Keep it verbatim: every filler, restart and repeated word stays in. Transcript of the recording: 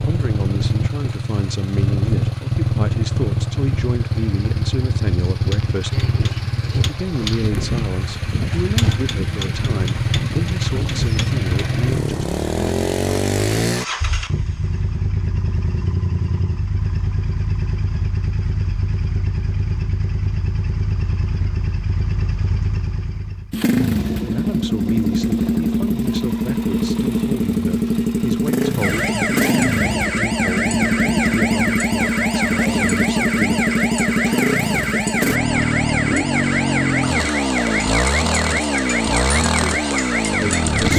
Pondering on this and trying to find some meaning in it occupied his thoughts till he joined Phoebe and Sir Nathaniel at breakfast. It became a meal in silence, and he remained with her for a time, then he saw Sir Nathaniel coming up to talk. Adam saw Phoebe slipping. He flung himself backwards, still holding her. His weight was holding.